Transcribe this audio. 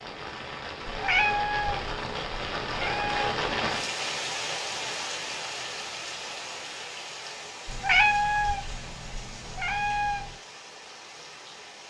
(no speech)